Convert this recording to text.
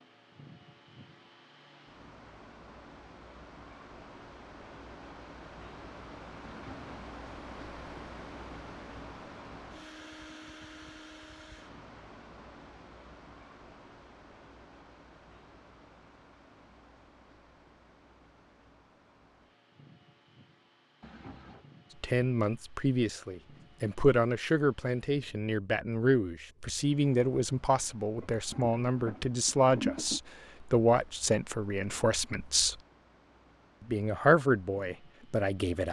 10 months previously, and put on a sugar plantation near Baton Rouge, perceiving that it was impossible with their small number to dislodge us. The watch sent for reinforcements. Being a Harvard boy, but I gave it up.